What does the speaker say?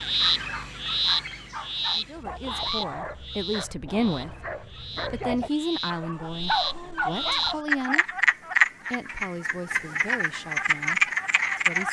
Gilbert is poor, at least to begin with. But then he's an island boy. What, Pollyanna? Aunt Polly's voice was very sharp now.